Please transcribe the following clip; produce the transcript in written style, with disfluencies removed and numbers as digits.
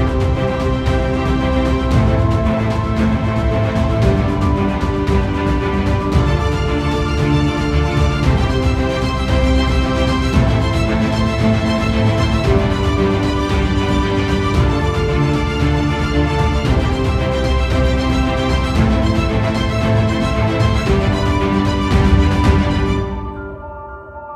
(no speech)